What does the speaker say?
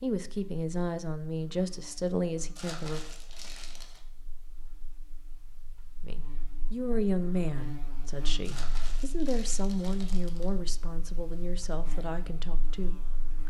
He was keeping his eyes on me just as steadily as he kept me. "You are a young man," said she. "Isn't there someone here more responsible than yourself that I can talk to?"